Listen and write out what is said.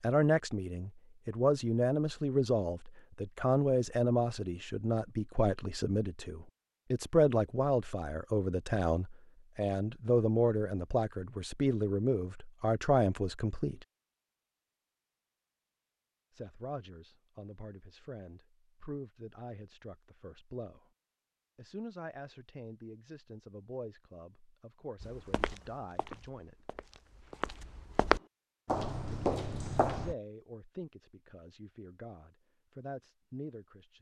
At our next meeting, it was unanimously resolved that Conway's animosity should not be quietly submitted to. It spread like wildfire over the town, and, though the mortar and the placard were speedily removed, our triumph was complete. Seth Rogers, on the part of his friend, proved that I had struck the first blow. As soon as I ascertained the existence of a boys' club, of course I was ready to die to join it. Say or think it's because you fear God, for that's neither Christian